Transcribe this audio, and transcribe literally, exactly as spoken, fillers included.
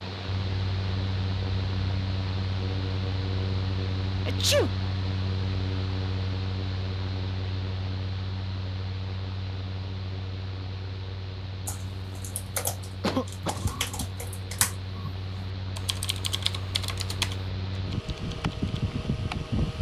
Achoo!